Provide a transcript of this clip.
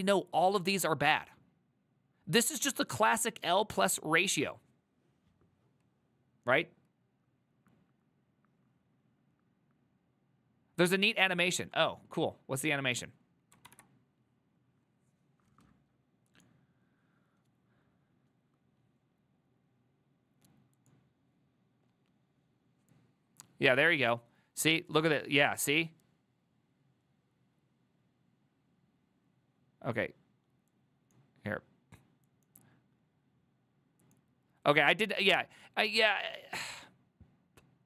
know all of these are bad. This is just the classic L plus ratio, right? There's a neat animation. Oh, cool. What's the animation? Yeah, there you go. See, look at it. Yeah, see? Okay. Here. Okay, I did, yeah.